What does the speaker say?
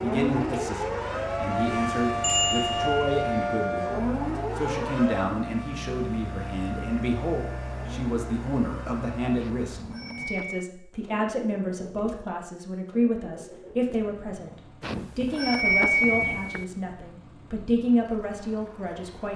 Begin with the sister. And he answered, with joy and goodwill. So she came down, and he showed me her hand, and behold, she was the owner of the hand and wrist. The absent members of both classes would agree with us if they were present. Digging up a rusty old hatchet is nothing, but digging up a rusty old grudge is quite